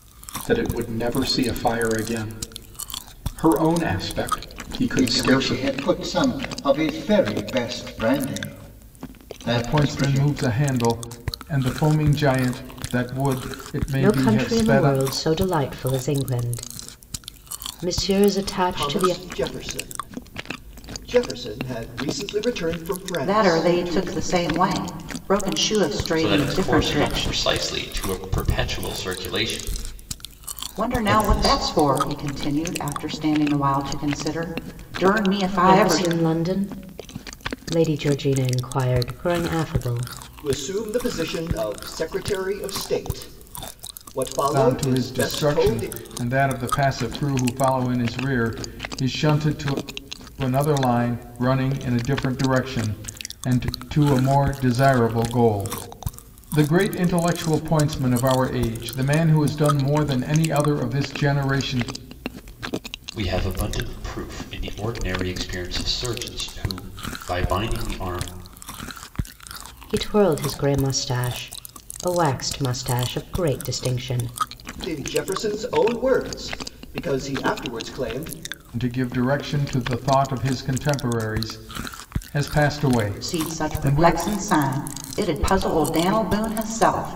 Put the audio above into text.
that it would never see a fire again. Her own aspect, he could scarcely... He had put some of his very best brandy. The policeman moved the handle, and the foaming giant that would, it may be, have sped up... No country in the world so delightful as England. Monsieur is attached to the... Jefferson. Jefferson had recently returned from France. That or they took the same way. Broken shoe have strayed in different directions. Precisely to a perpetual circulation. Wonder now what that's for, he continued, after standing a while to consider. Darn me if I ever... in London? Lady Georgina inquired, growing affable. To assume the position of Secretary of State. What followed down to his destruction, and that of the passive crew who follow in his rear, he shunted to another line, running in a different direction, and to a more desirable goal. The great intellectual pointsman of our age, the man who has done more than any other of this generation. We have abundant proof in the ordinary experience of surgeons who, by binding the arm... He twirled his grey mustache, a waxed mustache of great distinction. In Jefferson's own words, because he afterwards claimed... to give direction to the thought of his contemporaries, has passed away. See such perplexing sign, it'd puzzle old Dan'l Boone himself.